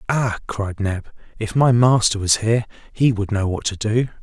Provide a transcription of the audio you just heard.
"Ah!" cried Neb, "if my master was here, he would know what to do."